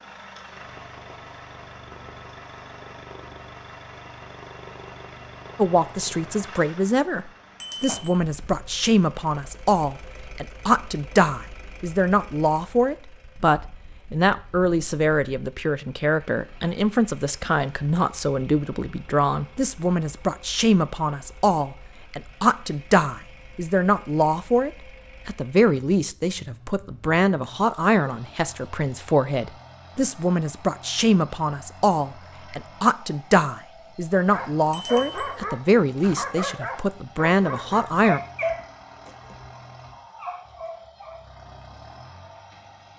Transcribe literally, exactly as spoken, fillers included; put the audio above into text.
To walk the streets as brave as ever. This woman has brought shame upon us all, and ought to die. Is there not law for it? But, in that early severity of the Puritan character, an inference of this kind could not so indubitably be drawn. This woman has brought shame upon us all, and ought to die. Is there not law for it? At the very least, they should have put the brand of a hot iron on Hester Prynne's forehead. This woman has brought shame upon us all, and ought to die. Is there not law for it? At the very least, they should have put the brand of a hot iron.